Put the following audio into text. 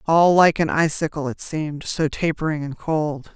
all like an icicle it seemed, so tapering and cold.